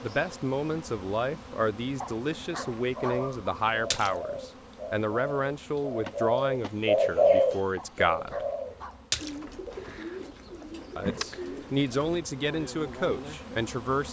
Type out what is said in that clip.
The best moments of life are these delicious awakenings of the higher powers, and the reverential withdrawing of nature before its God. It needs only to get into a coach and traverse